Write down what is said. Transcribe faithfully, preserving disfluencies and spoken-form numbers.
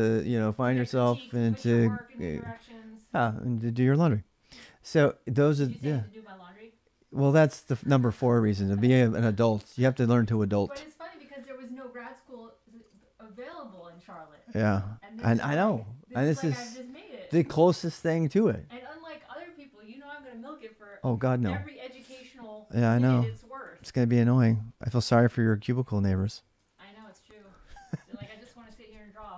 uh, you know, find yourself and to, yeah, and to do your laundry. So those are, yeah. To do my laundry? Well, that's the number four reason. To be an adult, you have to learn to adult. But it's funny because there was no grad school available in Charlotte. Yeah, and, and I know. This and this is, like is just made it. The closest thing to it. And unlike other people, you know I'm going to milk it for oh, God, no. every educational yeah, I know. It's worth. It's going to be annoying. I feel sorry for your cubicle neighbors. I know, it's true. Like, I just want to sit here and draw.